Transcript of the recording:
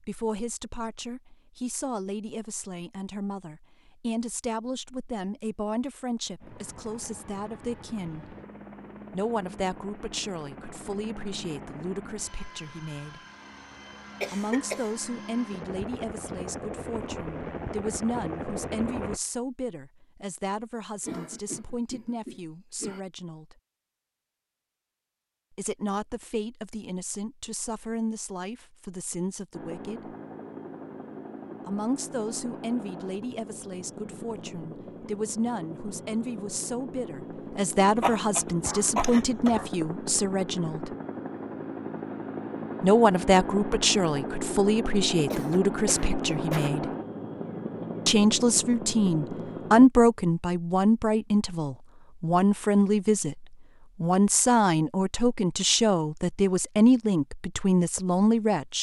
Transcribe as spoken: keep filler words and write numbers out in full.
Before his departure, he saw Lady Eversley and her mother, and established with them a bond of friendship as close as that of their kin. No one of that group but Shirley could fully appreciate the ludicrous picture he made. Amongst those who envied Lady Eversley's good fortune, there was none whose envy was so bitter as that of her husband's disappointed nephew, Sir Reginald. Is it not the fate of the innocent to suffer in this life for the sins of the wicked? Amongst those who envied Lady Eversley's good fortune, there was none whose envy was so bitter as that of her husband's disappointed nephew, Sir Reginald. No one of that group but Shirley could fully appreciate the ludicrous picture he made. Changeless routine, unbroken by one bright interval, one friendly visit, one sign or token to show that there was any link between this lonely wretch